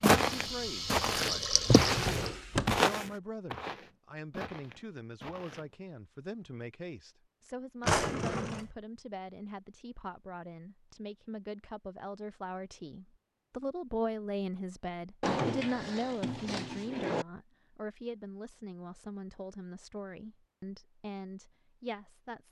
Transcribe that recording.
They are my brothers. I am beckoning to them as well as I can for them to make haste. So his mother and brother put him to bed and had the teapot brought in to make him a good cup of elderflower tea. The little boy lay in his bed. He did not know if he had dreamed or not, or if he had been listening while someone told him the story. And yes, that's